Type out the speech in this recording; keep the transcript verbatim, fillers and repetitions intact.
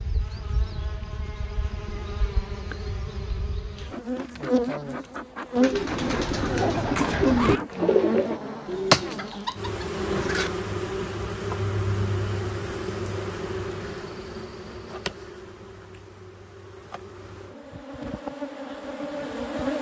(no speech)